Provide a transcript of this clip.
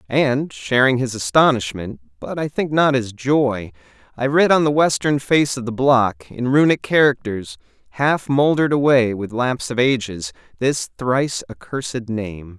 And, sharing his astonishment, but I think not his joy, I read on the western face of the block, in runic characters, half mouldered away with lapse of ages, this thrice accursed name.